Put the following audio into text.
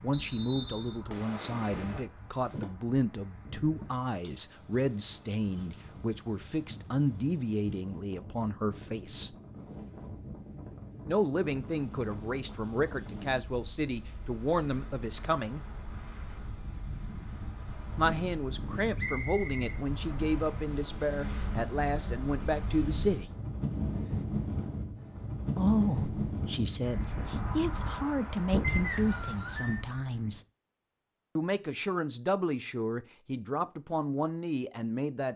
Once she moved a little to one side, and Dick caught the glint of 2 eyes, red-stained, which were fixed undeviatingly upon her face. No living thing could have raced from Rickert to Caswell City to warn them of his coming. My hand was cramped from holding it when she gave up in despair at last and went back to the city. "Oh," she said, "it's hard to make him hear things sometimes." To make assurance doubly sure, he dropped upon one knee and made that